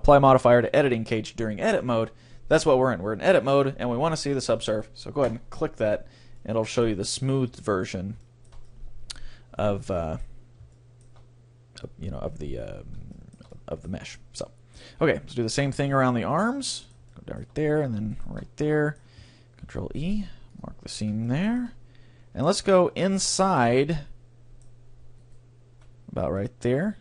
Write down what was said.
apply modifier to editing cage during edit mode. That's what we're in. We're in edit mode, and we want to see the subsurf. So go ahead and click that, and it'll show you the smoothed version of the mesh. So, okay, let's do the same thing around the arms. Go down right there, and then right there. Control E, mark the seam there, and let's go inside, about right there.